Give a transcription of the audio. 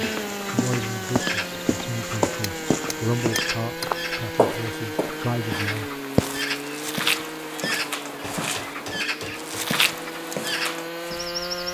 widening distance continues to rumble apart, traffic versus drivers now.